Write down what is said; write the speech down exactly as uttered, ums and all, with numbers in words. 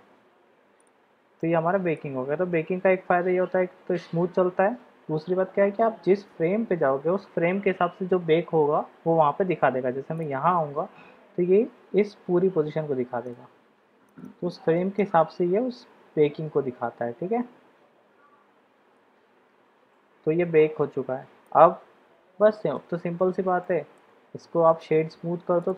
तो ये हमारा बेकिंग हो गया। तो बेकिंग का एक फ़ायदा ये होता है कि तो स्मूथ चलता है, दूसरी बात क्या है कि आप जिस फ्रेम पे जाओगे उस फ्रेम के हिसाब से जो बेक होगा वो वहाँ पे दिखा देगा। जैसे मैं यहाँ आऊँगा तो ये इस पूरी पोजीशन को दिखा देगा, तो उस फ्रेम के हिसाब से ये उस बेकिंग को दिखाता है। ठीक है, तो ये बेक हो चुका है। अब बस तो सिंपल सी बात है, इसको आप शेड स्मूथ कर दो